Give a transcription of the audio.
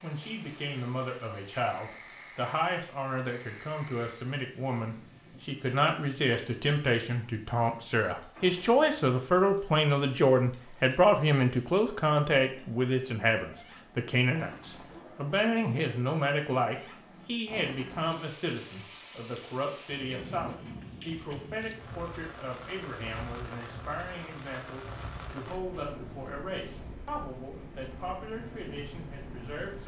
When she became the mother of a child, the highest honor that could come to a Semitic woman, she could not resist the temptation to taunt Sarah. His choice of the fertile plain of the Jordan had brought him into close contact with its inhabitants, the Canaanites. Abandoning his nomadic life, he had become a citizen of the corrupt city of Sodom. The prophetic portrait of Abraham was an inspiring example to hold up before a race. Probable that popular tradition has preserved